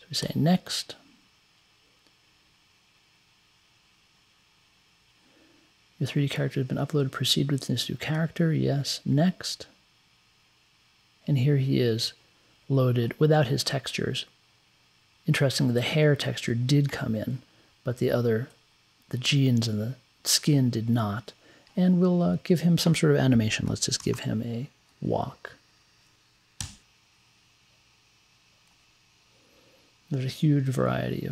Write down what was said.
So we say next. Your 3D character has been uploaded. Proceed with this new character. Yes. Next. And here he is loaded without his textures. Interestingly, the hair texture did come in, but the jeans and the skin did not. And we'll give him some sort of animation. Let's just give him a walk. There's a huge variety of